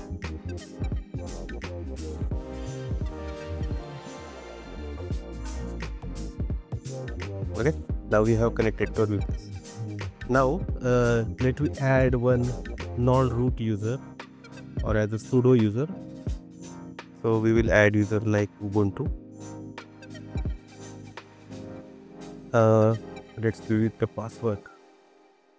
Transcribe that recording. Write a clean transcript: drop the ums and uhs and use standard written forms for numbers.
Okay, now we have connected to Nucleus. Now let me add one non-root user or as a sudo user. So we will add user like Ubuntu. Let's do it the password.